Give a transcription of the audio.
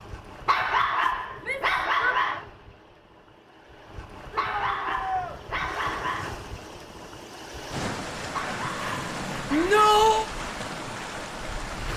No!